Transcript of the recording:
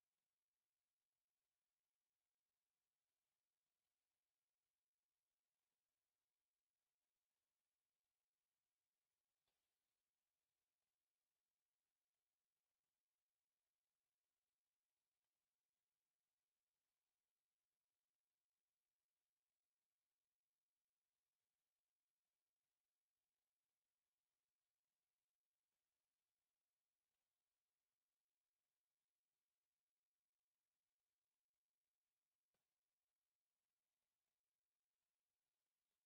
(no speech)